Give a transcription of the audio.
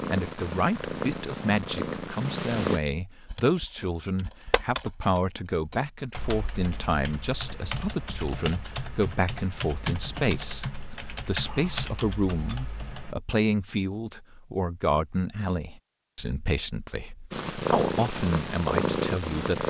And if the right bit of magic comes their way, those children have the power to go back and forth in time, just as other children go back and forth in space. The space of a room, a playing field, or a garden alley. Impatiently. How often am I to tell you that